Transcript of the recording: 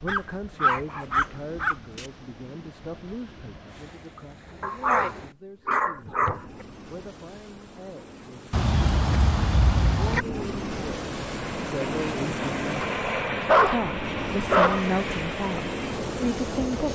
When the concierge had retired, the girls began to stuff newspapers into the cracks of the Right. windows of their sitting rooms, where the fine egg was visible. Before the ladies rose, several incidents happened. Ah, the sun melting fast made the thing go